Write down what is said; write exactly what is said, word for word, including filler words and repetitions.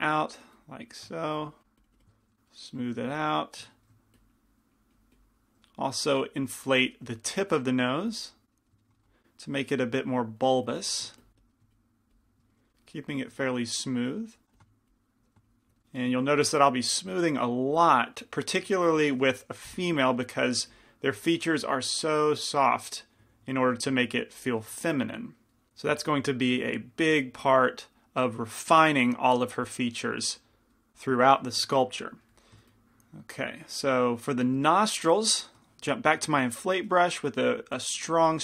out like so. Smooth it out. Also inflate the tip of the nose to make it a bit more bulbous, keeping it fairly smooth. And you'll notice that I'll be smoothing a lot, particularly with a female, because their features are so soft in order to make it feel feminine. So that's going to be a big part of refining all of her features throughout the sculpture. Okay, so for the nostrils, jump back to my inflate brush with a, a strong